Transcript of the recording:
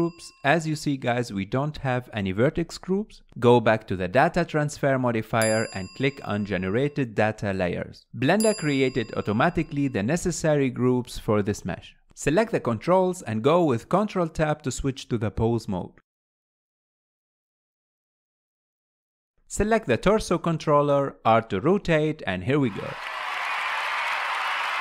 groups. As you see guys, we don't have any vertex groups. Go back to the data transfer modifier and click on generated data layers. Blender created automatically the necessary groups for this mesh. Select the controls and go with Ctrl Tab to switch to the pose mode. Select the torso controller, R to rotate, and here we go.